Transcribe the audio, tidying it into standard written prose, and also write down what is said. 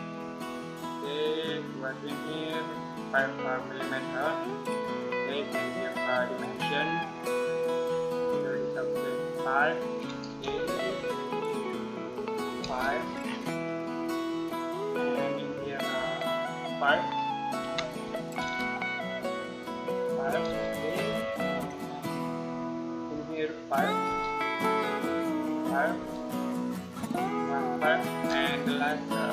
Okay, what we need 5 mm. Okay, can give dimension. Here is up to 5. Okay, 5. And in here 5. 5. Okay. In here 5. 5. 1, 5. And the last